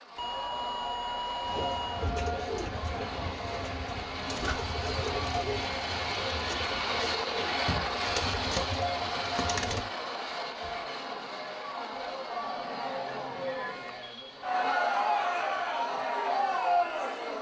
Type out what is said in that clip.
(no speech)